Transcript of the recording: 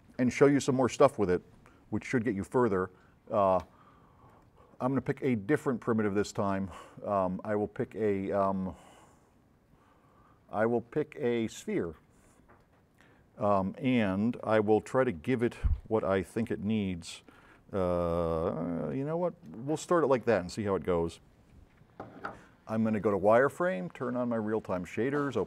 and show you some more stuff with it, which should get you further. I'm going to pick a different primitive this time. I will pick a sphere, and I will try to give it what I think it needs. You know what? We'll start it like that and see how it goes. I'm going to go to wireframe, turn on my real-time shaders,